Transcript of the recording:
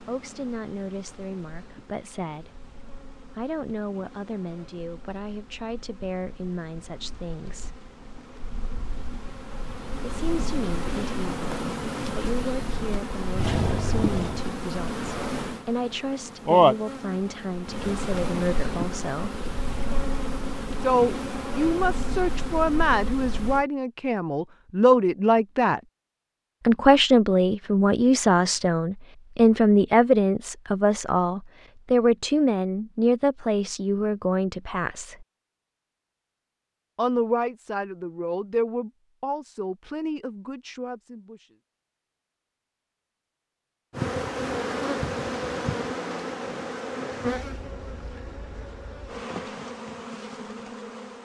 Oakes did not notice the remark, but said, "I don't know what other men do, but I have tried to bear in mind such things. It seems to me, continued Warren, that your work here at the morgue will soon lead to results, and I trust that you will find time to consider the murder also." "So, you must search for a man who is riding a camel loaded like that?" "Unquestionably, from what you saw, Stone, and from the evidence of us all, there were 2 men near the place you were going to pass." "On the right side of the road there were also plenty of good shrubs and bushes."